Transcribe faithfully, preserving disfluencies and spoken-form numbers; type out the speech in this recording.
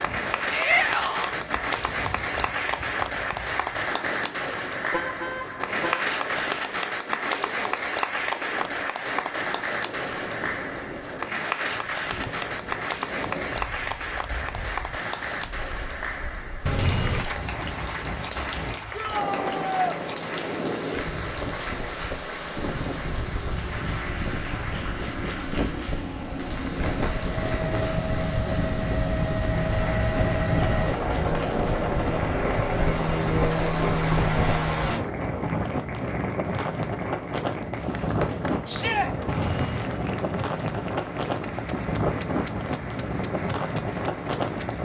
(no speech)